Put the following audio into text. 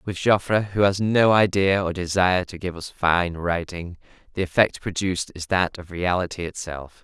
With Joffre, who has no idea or desire to give us fine writing, the effect produced is that of reality itself.